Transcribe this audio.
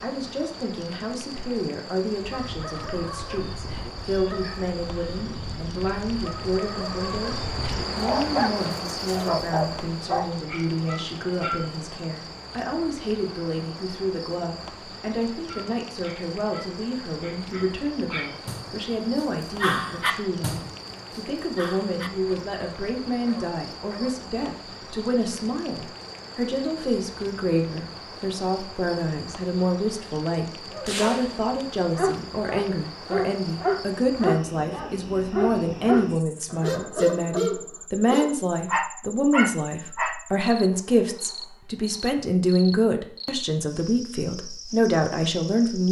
I was just thinking how superior are the attractions of paved streets, filled with men and women, and blind with glitter and windows. More and more he swung around concerning the beauty as she grew up in his care. I always hated the lady who threw the glove, and I think the knight served her well to leave her when he returned the glove, for she had no idea of true love. To think of a woman who would let a brave man die or risk death to win a smile! Her gentle face grew graver. Her soft brown eyes had a more wistful light, but not a thought of jealousy or anger or envy. A good man's life is worth more than any woman's smile, said Maddie. The man's life, the woman's life, are heaven's gifts to be spent in doing good. Questions of the wheat field. No doubt I shall learn from you